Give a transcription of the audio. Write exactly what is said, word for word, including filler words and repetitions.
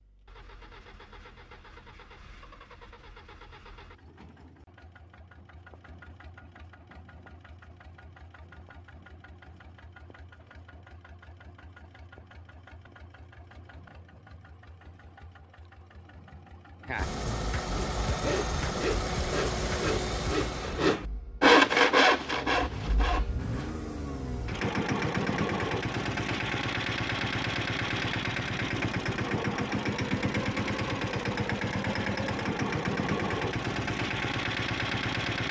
Ha.